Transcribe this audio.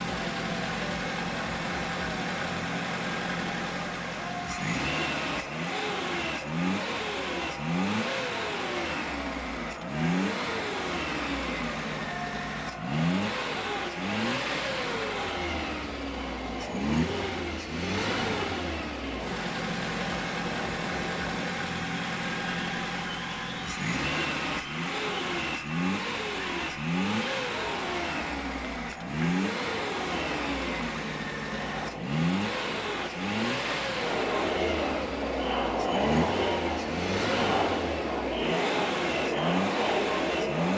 (no speech)